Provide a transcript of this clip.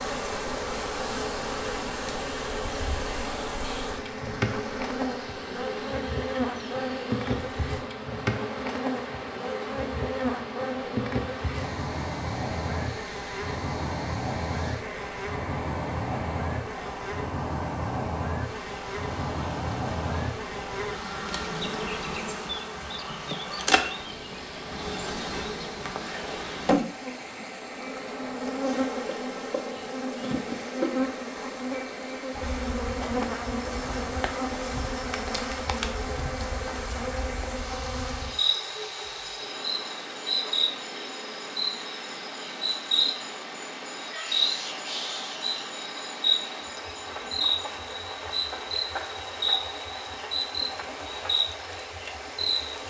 (no speech)